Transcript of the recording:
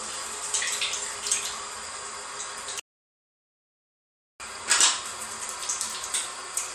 (no speech)